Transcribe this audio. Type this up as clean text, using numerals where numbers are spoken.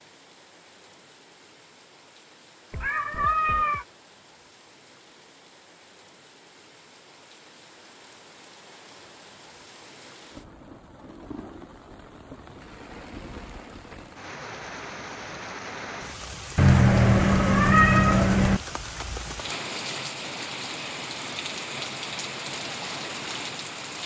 (no speech)